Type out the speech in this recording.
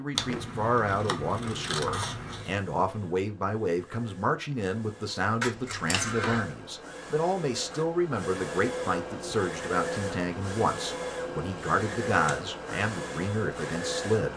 retreats far out along the shore, and often wave by wave comes marching in with the sound of the tramping of armies, that all may still remember the great fight that surged about Tintaggon once, when he guarded the gods and the green earth against Slid.